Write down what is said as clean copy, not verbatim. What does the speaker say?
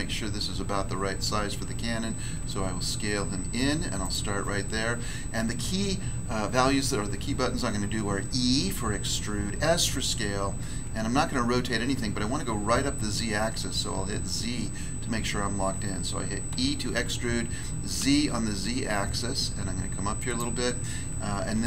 Make sure this is about the right size for the Canon, so I will scale him in, and I'll start right there. And the key values that are the key buttons I'm going to do are E for extrude, S for scale, and I'm not going to rotate anything, but I want to go right up the Z axis, so I'll hit Z to make sure I'm locked in. So I hit E to extrude, Z on the Z axis, and I'm going to come up here a little bit, and